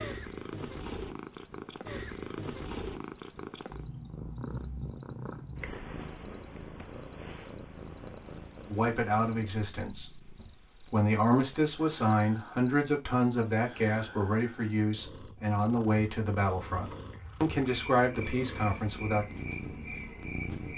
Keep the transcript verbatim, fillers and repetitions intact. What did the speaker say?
Wipe it out of existence. When the armistice was signed, hundreds of tons of that gas were ready for use and on the way to the battlefront. No one can describe the peace conference without